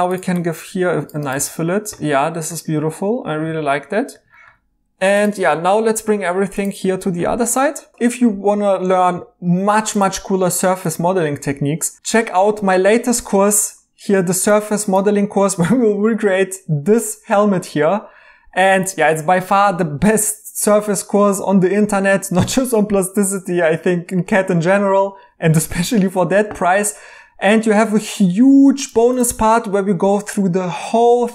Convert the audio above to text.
Now we can give here a nice fillet. Yeah, this is beautiful. I really like that. And yeah, now let's bring everything here to the other side. If you want to learn much cooler surface modeling techniques, check out my latest course here, the surface modeling course, where we will recreate this helmet here. And yeah, it's by far the best surface course on the internet, not just on plasticity, I think in CAD in general, and especially for that price. And you have a huge bonus part where we go through the whole